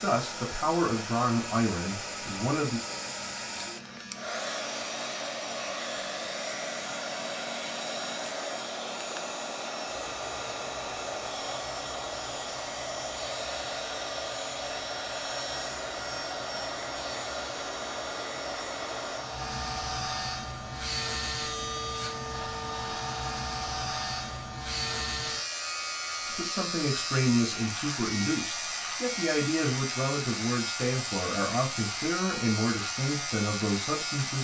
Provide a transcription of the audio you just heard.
Thus, the power of drawing iron is one of the with something extraneous and superinduced. Yet the ideas which relative words stand for are often clearer and more distinct than of those substances